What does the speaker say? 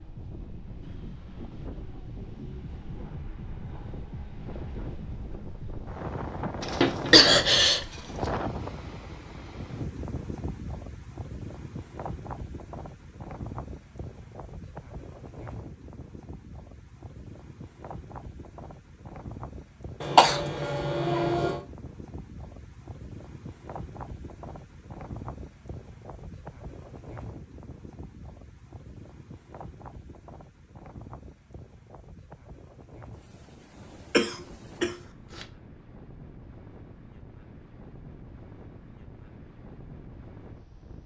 (no speech)